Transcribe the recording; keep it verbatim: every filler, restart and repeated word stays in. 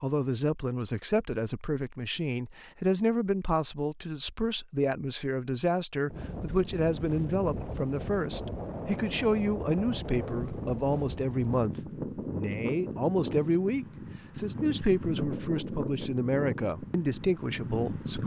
Although the Zeppelin was accepted as a perfect machine, it has never been possible to disperse the atmosphere of disaster with which it has been enveloped from the first. He could show you a newspaper of almost every month, nay, almost every week, since newspapers were first published in America, indistinguishable scraps.